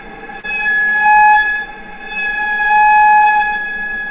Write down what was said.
(no speech)